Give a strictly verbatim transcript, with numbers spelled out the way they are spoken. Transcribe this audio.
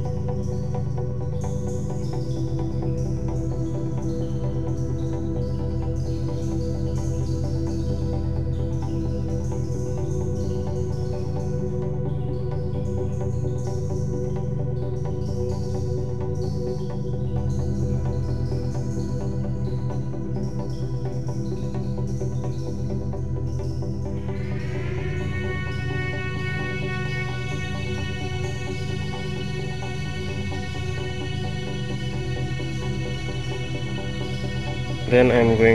Then I'm going